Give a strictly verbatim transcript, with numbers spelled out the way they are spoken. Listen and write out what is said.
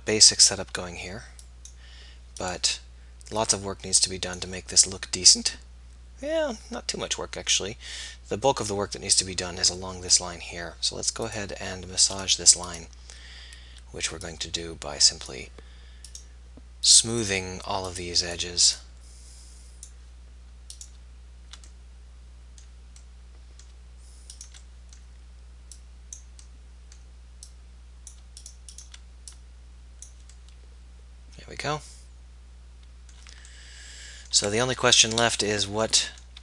basic setup going here, but lots of work needs to be done to make this look decent. Yeah, not too much work actually. The bulk of the work that needs to be done is along this line here. So let's go ahead and massage this line, which we're going to do by simply smoothing all of these edges. There we go. So the only question left is what